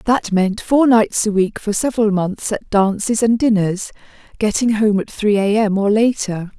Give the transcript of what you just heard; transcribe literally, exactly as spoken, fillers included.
That meant four nights a week for several months at dances and dinners, getting home at three a m or later.